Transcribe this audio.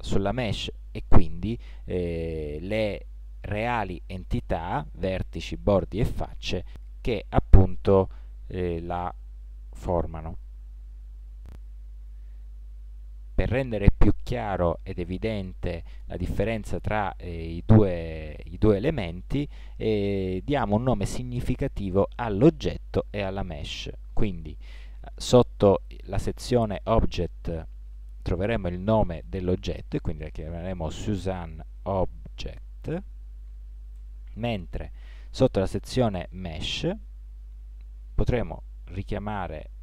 sulla mesh, e quindi le reali entità, vertici, bordi e facce, che appunto la formano. Per rendere più chiaro ed evidente la differenza tra i due elementi, diamo un nome significativo all'oggetto e alla mesh. Quindi sotto la sezione Object troveremo il nome dell'oggetto, e quindi la chiameremo Suzanne Object, mentre sotto la sezione Mesh potremo richiamare